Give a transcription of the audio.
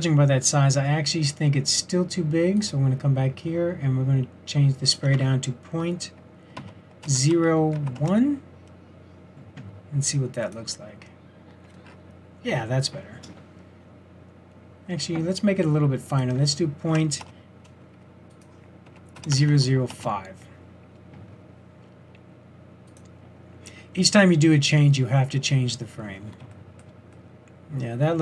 Judging by that size, I actually think it's still too big, so I'm going to come back here and we're going to change the spray down to 0.01 and see what that looks like. Yeah, that's better. Actually, let's make it a little bit finer. Let's do 0.005. Each time you do a change, you have to change the frame. Yeah, that